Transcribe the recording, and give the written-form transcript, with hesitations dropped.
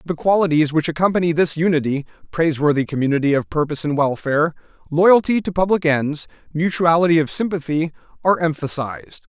The qualities which accompany this unity, praiseworthy community of purpose and welfare, loyalty to public ends, mutuality of sympathy, are emphasized.